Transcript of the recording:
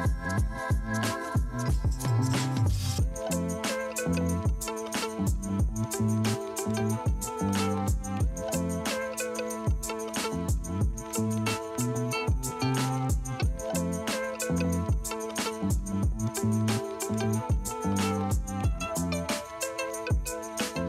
(no speech)